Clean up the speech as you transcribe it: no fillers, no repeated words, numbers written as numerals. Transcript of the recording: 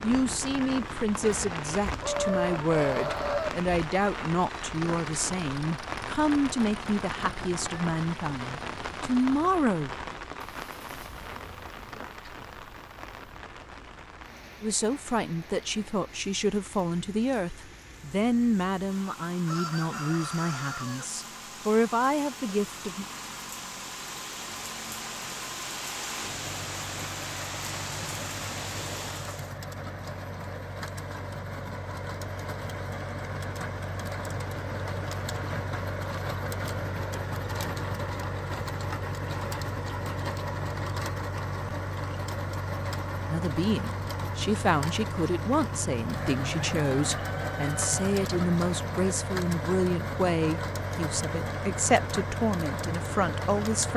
You see me, Princess, exact to my word, and I doubt not you are the same. Come to make me the happiest of mankind. Tomorrow. She was so frightened that she thought she should have fallen to the earth. Then, madam, I need not lose my happiness, for if I have the gift of... another being, she found she could at once say anything she chose, and say it in the most graceful and brilliant way, use of it, except to torment and affront all his friends.